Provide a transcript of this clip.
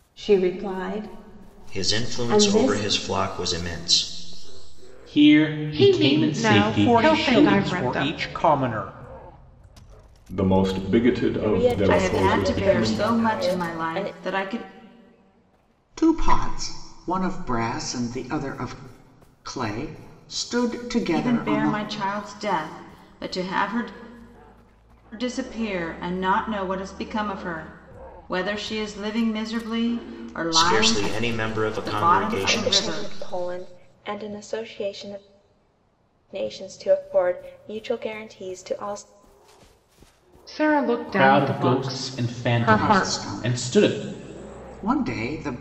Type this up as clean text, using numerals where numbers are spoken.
she replied. His influence over his flock was immense. Here he came in safety 40 shillings for each commoner. The most bigoted of their I have had to bear so much in my life that I could... 2 pots, one of brass and the other of clay, stood together on bear my child's death, but to have her disappear and not know what has become of her, whether she is living miserably or lying scarcely any member of a congregation of Poland and an association of nations to afford mutual guarantees to all. Sarah looked down at the books and fanned her heart and stood it. One day the